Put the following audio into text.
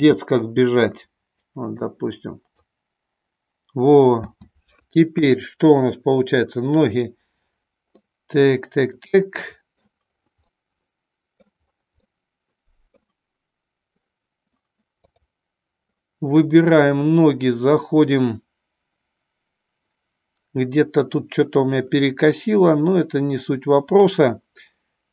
Пиздец, как бежать. Вот, допустим. Во. Теперь что у нас получается? Ноги. Так. Выбираем ноги, заходим. Где-то тут что-то у меня перекосило, но это не суть вопроса.